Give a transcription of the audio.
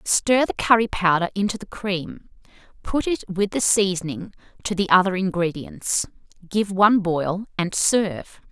Stir the curry powder into the cream. Put it with the seasoning to the other ingredients. Give one boil and serve.